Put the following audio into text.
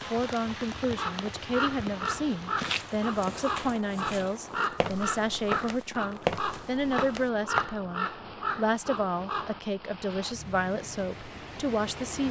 foregone conclusion which Katy had never seen, then a box of quinine pills, then a sachet for her trunk, then another burlesque poem, last of all a cake of delicious violet soap to wash the sea